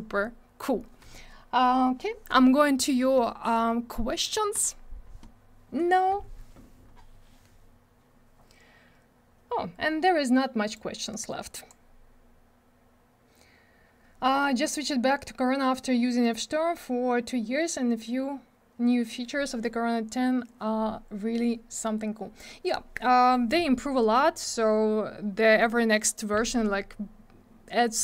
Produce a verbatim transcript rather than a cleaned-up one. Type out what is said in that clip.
super cool. Uh, okay, I'm going to your um, questions now. Oh, and there is not much questions left. Uh, just switched back to Corona after using F Store for two years, and a few new features of the Corona ten are really something cool. Yeah, um, they improve a lot, so the every next version like adds